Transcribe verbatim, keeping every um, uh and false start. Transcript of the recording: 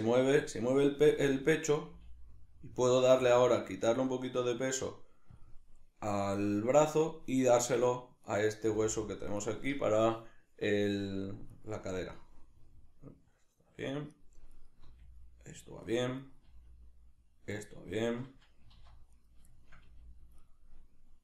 Se mueve, se mueve el, pe el pecho y puedo darle ahora, quitarle un poquito de peso al brazo y dárselo a este hueso que tenemos aquí para el, la cadera. Bien, esto va bien, esto va bien.